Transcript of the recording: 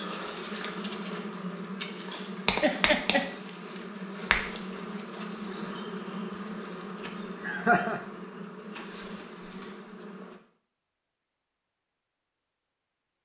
(no speech)